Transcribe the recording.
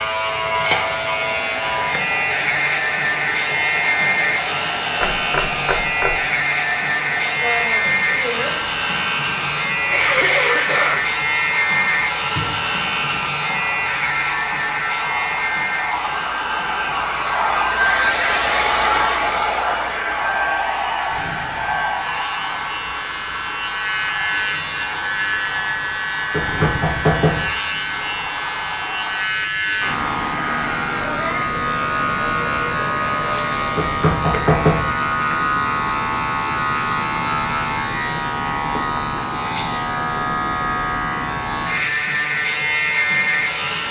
(no speech)